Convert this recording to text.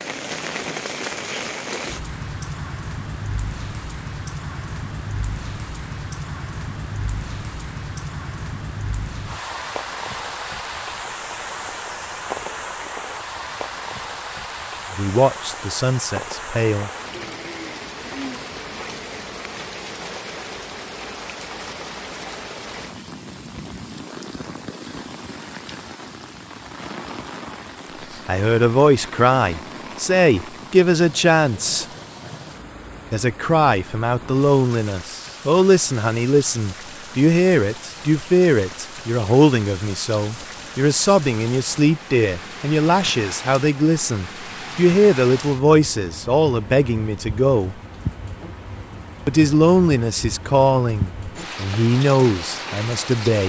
We watched the sunsets pale. I heard a voice cry, "Say, give us a chance." There's a cry from out the loneliness. Oh, listen, honey, listen. Do you hear it? Do you fear it? You're a holding of me so. You're a sobbing in your sleep, dear, and your lashes, how they glisten. Do you hear the little voices, all a begging me to go? But his loneliness is calling, and he knows I must obey.